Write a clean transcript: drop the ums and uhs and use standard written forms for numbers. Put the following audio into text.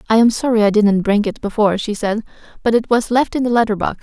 "I am sorry I didn't bring it before," she said, "but it was left in the letterbox."